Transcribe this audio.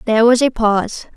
There was a pause.